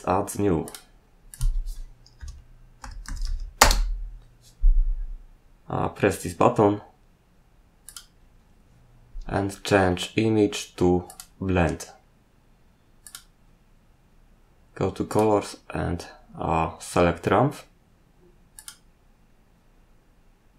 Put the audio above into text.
Starts new. Press this button and change image to blend. Go to colors and select ramp.